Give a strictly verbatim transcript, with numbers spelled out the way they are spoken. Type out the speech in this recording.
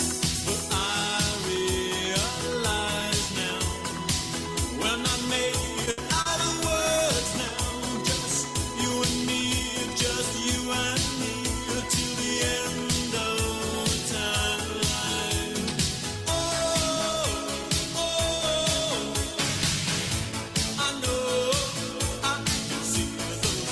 (no speech)